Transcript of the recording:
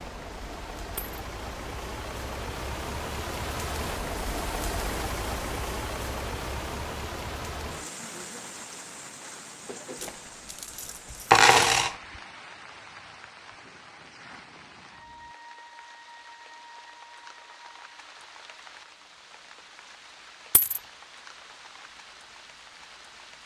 (no speech)